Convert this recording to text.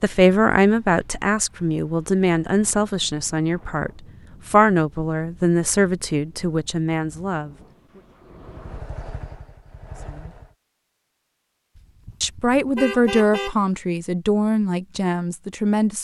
The favor I am about to ask from you will demand unselfishness on your part, far nobler than the servitude to which a man's love, bright with the verdure of palm trees, adorn like gems the tremendous